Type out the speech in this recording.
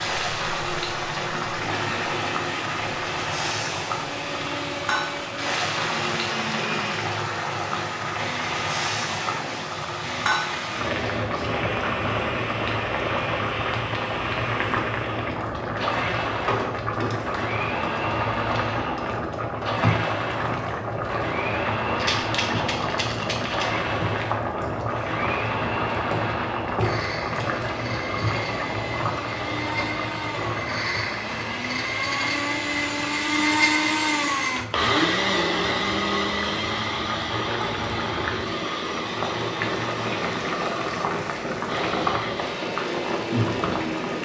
(no speech)